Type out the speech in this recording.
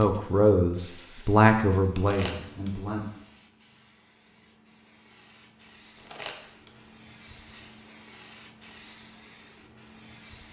Smoke rose, black over blaze and blunt.